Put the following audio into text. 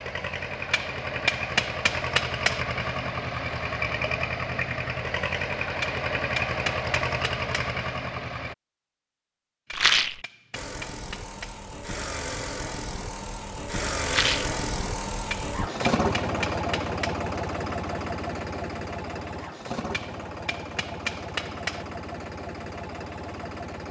(no speech)